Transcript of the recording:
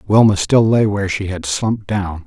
Wilma still lay where she had slumped down,